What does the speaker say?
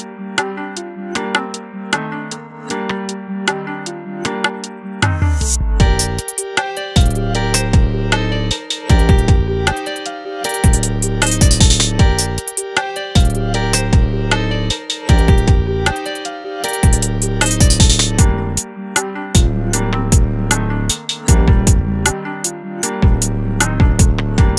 (no speech)